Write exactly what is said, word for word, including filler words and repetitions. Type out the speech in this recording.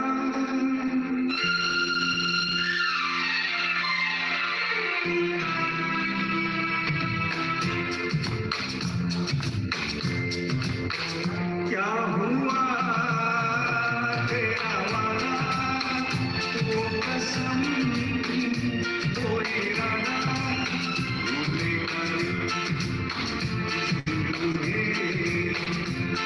(no speech)